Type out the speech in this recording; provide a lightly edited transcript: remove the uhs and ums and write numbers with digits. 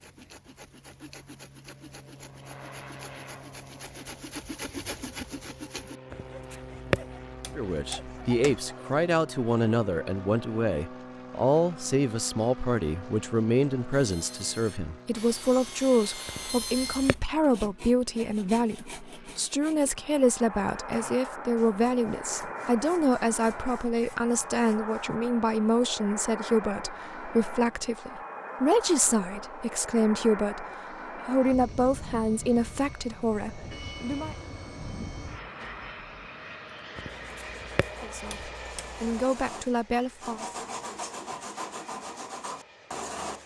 After which, the apes cried out to one another and went away, all save a small party which remained in presence to serve him. It was full of jewels of incomparable beauty and value, strewn as carelessly about as if they were valueless. I don't know as I properly understand what you mean by emotion, said Hubert, reflectively. Regicide, exclaimed Hubert, holding up both hands in affected horror. And go back to La Belle France.